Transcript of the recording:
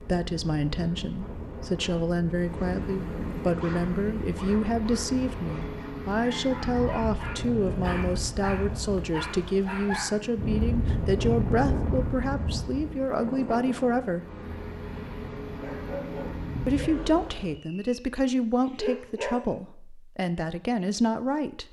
"That is my intention," said Chauvelin very quietly. "But remember, if you have deceived me, I shall tell off 2 of my most stalwart soldiers to give you such a beating that your breath will perhaps leave your ugly body forever." "But if you don't hate them, it is because you won't take the trouble. And that again is not right.